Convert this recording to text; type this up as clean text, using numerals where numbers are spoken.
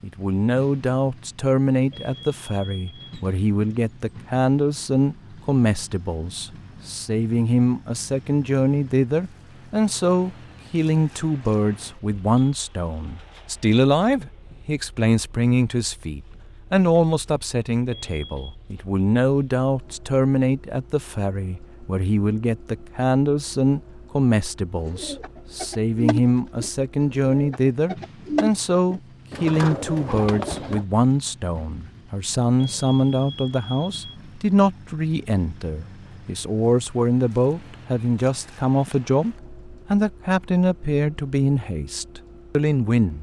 It will no doubt terminate at the ferry, where he will get the candles and comestibles, saving him a second journey thither, and so killing 2 birds with 1 stone. Still alive? He explained, springing to his feet and almost upsetting the table. It will no doubt terminate at the ferry, where he will get the candles and comestibles, saving him a second journey thither, and so killing 2 birds with 1 stone. Her son, summoned out of the house, did not re-enter. His oars were in the boat, having just come off a job, and the captain appeared to be in haste. In wind